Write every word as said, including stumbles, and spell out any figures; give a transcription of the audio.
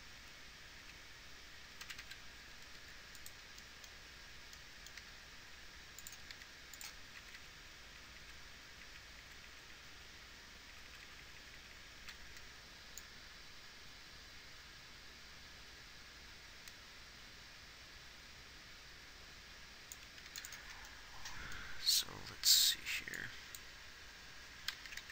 So let's see here.